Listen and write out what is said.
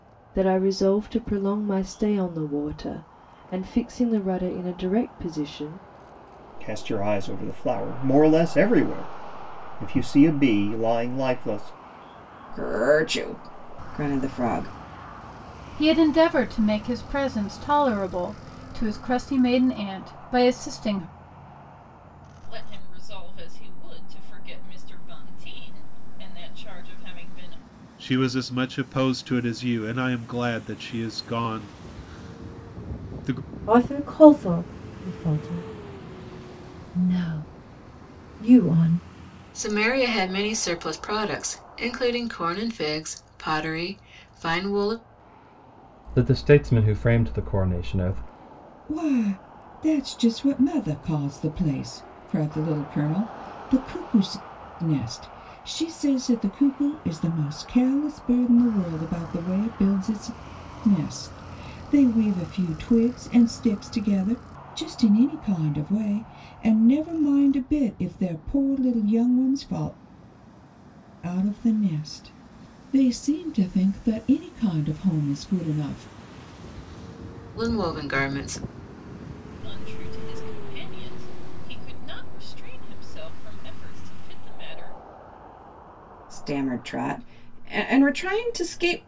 that I resolved to prolong my stay on the water, and fixing the rudder in a direct position. Cast your eyes over the flower, more or less everywhere. If you see a bee lying lifeless... "Gertrude," grunted the frog. He had endeavored to make his presence tolerable to his crusty maiden aunt by assisting her. Let him resolve as he would to forget Mr. Bonteen and that charge of having been... She was as much opposed to it as you, and I am glad that she is gone. Arthur Colthorpe, he faltered. No. Huon. Samaria had many surplus products, including corn and figs, pottery, fine wool... That the statesman who framed the coronation oath... Why, that's just what Mother calls the place, cried the little colonel. The cuckoo's nest. She says that the cuckoo is the most careless bird in the world about the way it builds its nest. They weave a few twigs and sticks together, just in any kind of way, and never mind a bit if their poor little young ones fall out of the nest. They seem to think that any kind of home is good enough. Woven garments. Untrue to his companions, he could not restrain himself from efforts to fit the matter, stammered Trot, and we're trying to escape